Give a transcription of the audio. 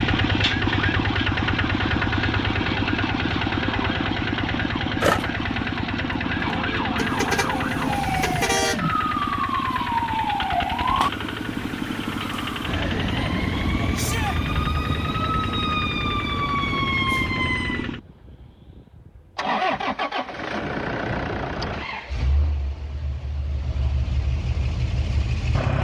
(no speech)